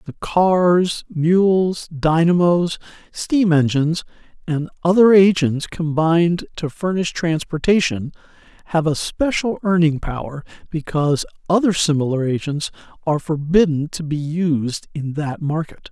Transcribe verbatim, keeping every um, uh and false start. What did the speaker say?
the cars, mules, dynamos, steam engines, and other agents combined to furnish transportation have a special earning power because other similar agents are forbidden to be used in that market.